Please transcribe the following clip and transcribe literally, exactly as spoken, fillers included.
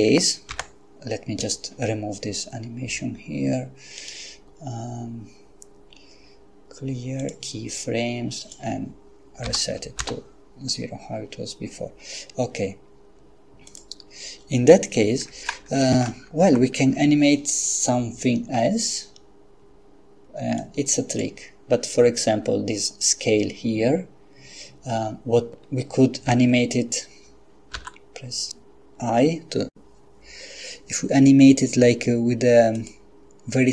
case, let me just remove this animation here. Um, clear keyframes and reset it to zero how it was before. Okay. In that case, uh, well, we can animate something else. Uh, it's a trick, but for example, this scale here, uh, what we could animate it. Press I to. If we animate it like uh, with a very